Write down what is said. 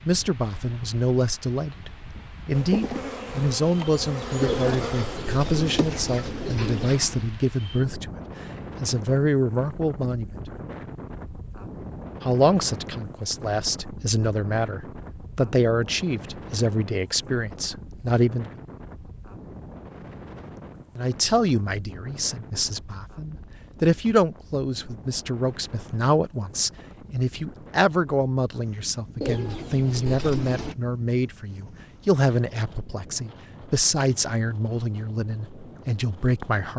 Mr. Boffin was no less delighted. Indeed, in his own bosom he regarded both the composition itself and the device that had given birth to it as a very remarkable monument. How long such conquests last is another matter; that they are achieved is everyday experience, not even. "And I tell you, my dearie," said Mrs. Boffin, "that if you don't close with Mr. Rokesmith now at once, and if you ever go a muddling yourself again with things never meant nor made for you, you'll have an apoplexy, besides iron moulding your linen, and you'll break my heart."